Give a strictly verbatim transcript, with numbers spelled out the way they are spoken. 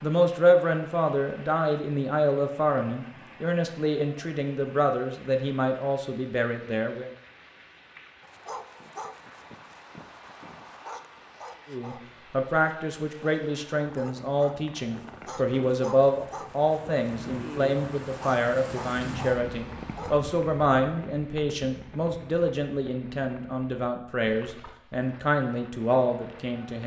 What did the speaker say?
The most reverend father died in the Isle of Farne, earnestly entreating the brothers that he might also be buried there with a practice which greatly strengthens all teaching, for he was above all things inflamed with the fire of divine charity, of sober mind and patient, most diligently intent on devout prayers, and kindly to all that came to him.